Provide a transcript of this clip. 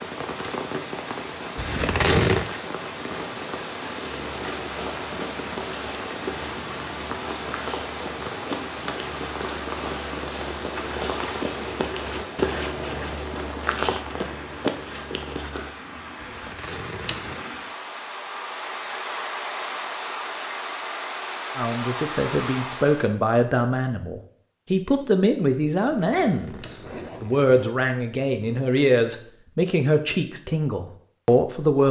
Sounds as if they had been spoken by a dumb animal. "He put them in with his own hands." The words rang again in her ears, making her cheeks tingle. "Aught for the world